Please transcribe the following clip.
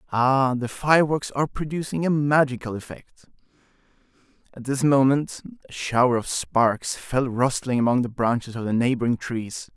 The fireworks are producing a magical effect. At this moment, a shower of sparks fell rustling among the branches of the neighboring trees.